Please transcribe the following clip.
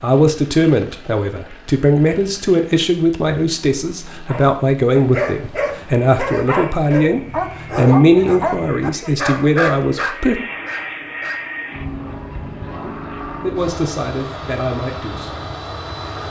I was determined, however, to bring matters to an issue with my hostesses about my going with them, and after a little parleying and many inquiries as to whether I was it was decided that I might do so.